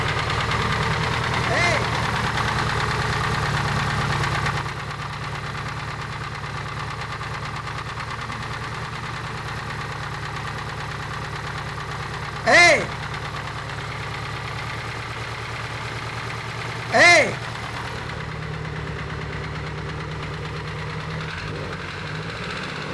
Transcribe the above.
Hey! Hey!